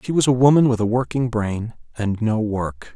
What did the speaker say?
He was a woman with a working brain and no work.